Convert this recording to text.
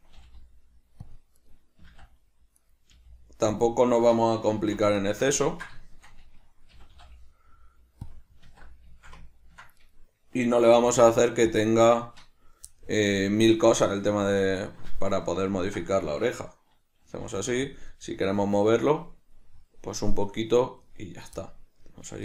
Tampoco nos vamos a complicar en exceso. Y no le vamos a hacer que tenga 1000 cosas el tema para poder modificar la oreja. Hacemos así. Si queremos moverlo, pues un poquito y ya está. Vamos allí.